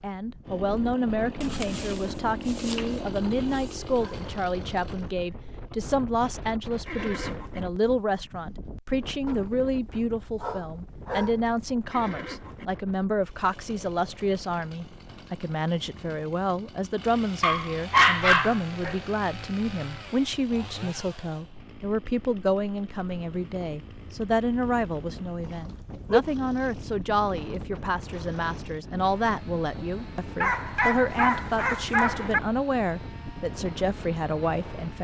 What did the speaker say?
And a well-known American painter was talking to me of a midnight scolding Charlie Chaplin gave to some Los Angeles producer in a little restaurant, preaching the really beautiful film and denouncing commerce like a member of Coxey's illustrious army. I could manage it very well, as the Drummonds are here, and Lord Drummond would be glad to meet him. When she reached Mistletoe, there were people going and coming every day, so that an arrival was no event. Nothing on earth so jolly if you're pastors and masters, and all that will let you, Geoffrey. Well, her aunt thought that she must have been unaware that Sir Geoffrey had a wife and family.